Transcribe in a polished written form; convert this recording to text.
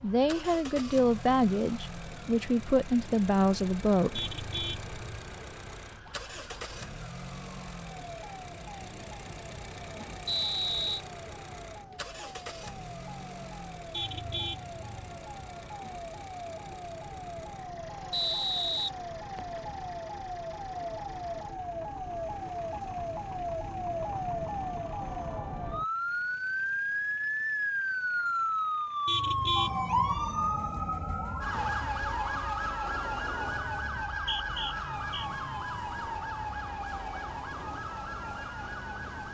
They had a good deal of baggage, which we put into the bows of the boat.